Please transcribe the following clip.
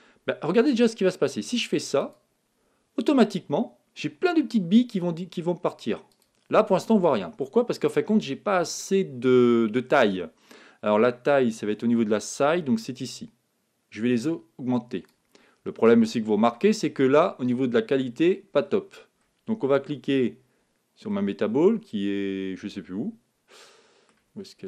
Regardez déjà ce qui va se passer. Si je fais ça, automatiquement, j'ai plein de petites billes qui vont partir. Là, pour l'instant, on ne voit rien. Pourquoi? Parce qu'en fin de compte, je n'ai pas assez de taille. Alors la taille, ça va être au niveau de la side, donc c'est ici. Je vais les augmenter. Le problème aussi que vous remarquez, c'est que là, au niveau de la qualité, pas top. Donc on va cliquer sur ma Metaball, qui est, je ne sais plus où. Où est-ce qu'elle